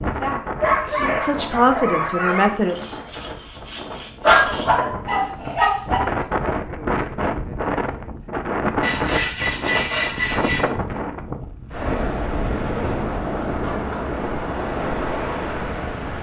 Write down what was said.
In fact, she had such confidence in her method of...